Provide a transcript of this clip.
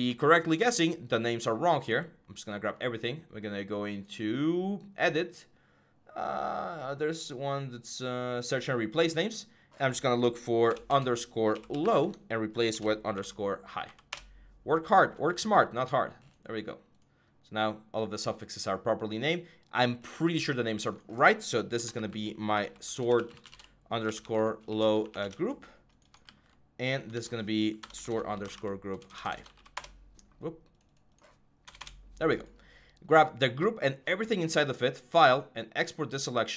correctly guessing. The names are wrong here. I'm just gonna grab everything. We're gonna go into edit. There's one that's search and replace names. And I'm just gonna look for _low and replace with _high. Work hard, work smart, not hard. There we go. So now all of the suffixes are properly named. I'm pretty sure the names are right. So this is gonna be my sword _low group. And this is gonna be sword _group high. Whoop. There we go. Grab the group and everything inside of it, file, and export this selection